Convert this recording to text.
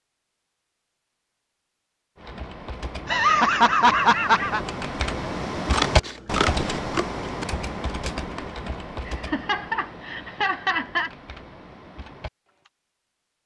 (no speech)